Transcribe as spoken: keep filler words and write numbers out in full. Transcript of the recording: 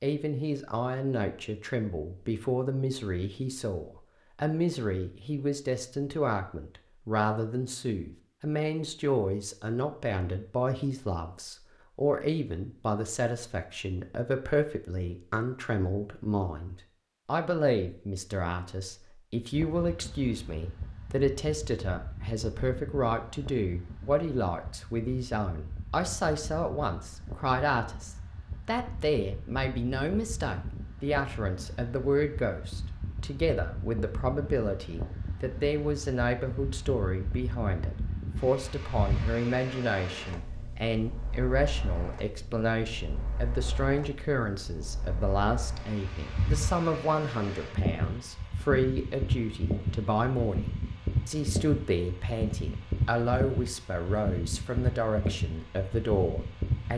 Even his iron nature trembled before the misery he saw, a misery he was destined to augment rather than soothe. A man's joys are not bounded by his loves, or even by the satisfaction of a perfectly untrammelled mind. I believe, Mister Artis, if you will excuse me, that a testator has a perfect right to do what he likes with his own. I say so at once, cried Artis. That there may be no mistake. The utterance of the word ghost, together with the probability that there was a neighbourhood story behind it, forced upon her imagination an irrational explanation of the strange occurrences of the last evening. The sum of one hundred pounds, free of duty, to buy mourning. As he stood there panting, a low whisper rose from the direction of the door,